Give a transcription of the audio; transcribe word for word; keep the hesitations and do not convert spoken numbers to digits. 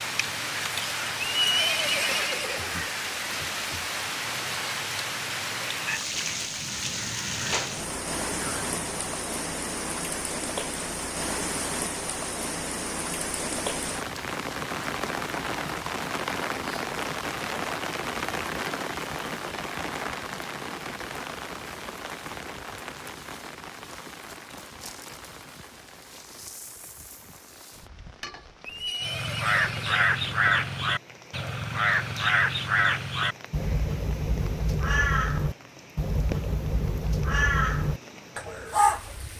(no speech)